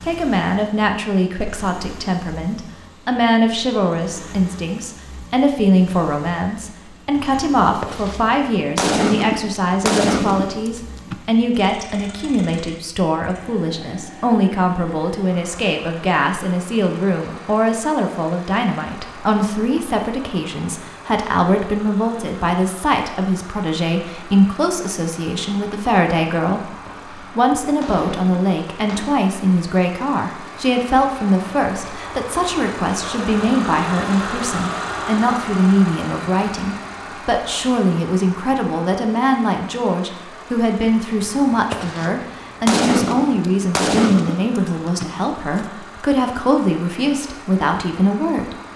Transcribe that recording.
Take a man of naturally quixotic temperament, a man of chivalrous instincts, and a feeling for romance, and cut him off for 5 years in the exercise of those qualities, and you get an accumulated store of foolishness, only comparable to an escape of gas in a sealed room or a cellarful of dynamite. On 3 separate occasions had Albert been revolted by the sight of his protégé in close association with the Faraday girl, once in a boat on the lake and twice in his grey car. She had felt from the first that such a request should be made by her in person, and not through the medium of writing. But surely it was incredible that a man like George, who had been through so much for her, and whose only reason for being in the neighborhood was to help her, could have coldly refused without even a word.